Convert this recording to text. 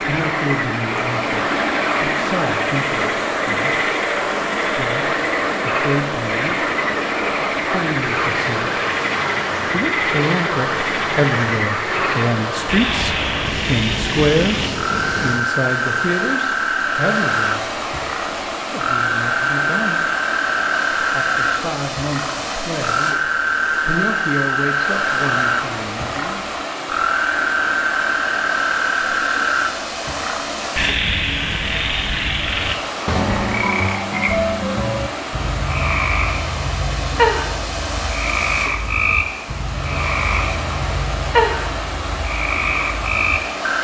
Everywhere, around the streets, in the squares, inside the theaters, everywhere. After 5 months of play, Pinocchio wakes up one fine morning.